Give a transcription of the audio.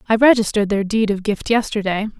I registered their deed of gift yesterday,